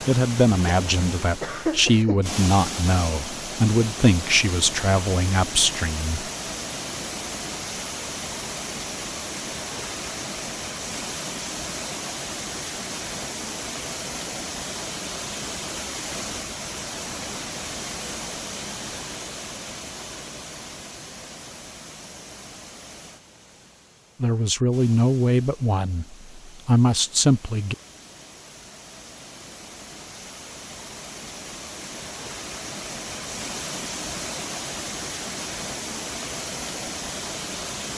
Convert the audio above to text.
It had been imagined that she would not know and would think she was traveling upstream. There was really no way but one. I must simply get